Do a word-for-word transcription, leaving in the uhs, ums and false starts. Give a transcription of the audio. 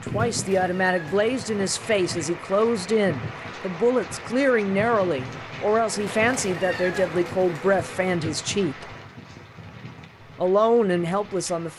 Twice the automatic blazed in his face as he closed in, the bullets clearing narrowly, or else he fancied that their deadly cold breath fanned his cheek. Alone and helpless on the